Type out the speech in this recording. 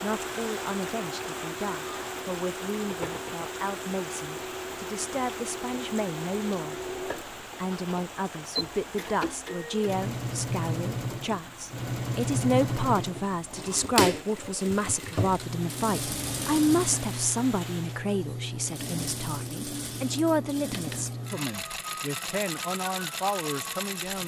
not all unavenged did they die, for with Lunéville fell out Mason to disturb the Spanish main no more, and among others who bit the dust were Gio, Scowry, Charles. It is no part of ours to describe what was a massacre rather than a fight. I must have somebody in a cradle, she said earnestly, and you are the littlest. Woman, with 10 unarmed followers coming down